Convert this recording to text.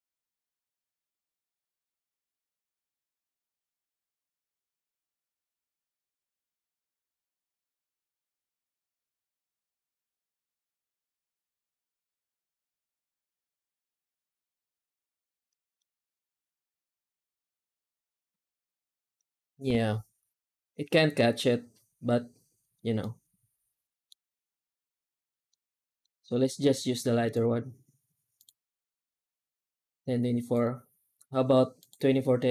Yeah, it can catch it, but you know, so let's just use the lighter one. 1024. How about 2410?